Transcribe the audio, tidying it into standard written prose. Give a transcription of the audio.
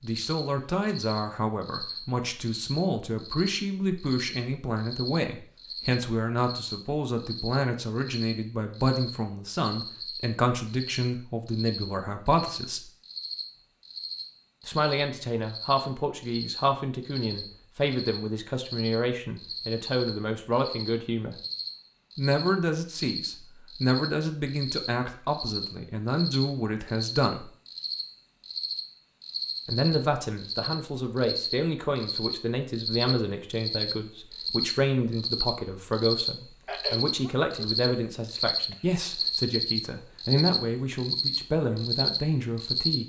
The solar tides are, however, much too small to appreciably push any planet away. Hence we are not to suppose that the planets originated by budding from the Sun, in contradiction of the nebular hypothesis. The smiling entertainer, half in Portuguese, half in Ticunian, favoured them with his customary oration, in a tone of the most rollicking good humour. Never does it cease, never does it begin to act oppositely and undo what it has done. And then the vatins, the handfuls of reis, the only coins for which the natives of the Amazon exchanged their goods, which rained into the pocket of Fragoso, and which he collected with evident satisfaction. "Yes," said Yaquita, "and in that way we shall reach Belem without danger of fatigue."